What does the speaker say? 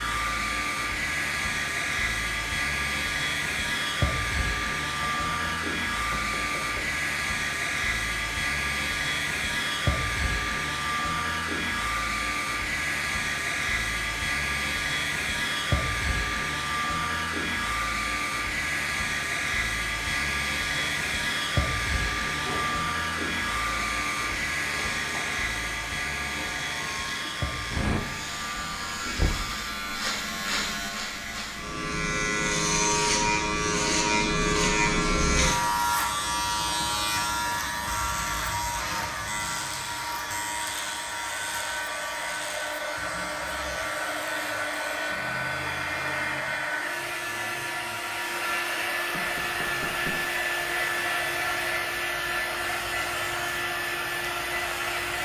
(no speech)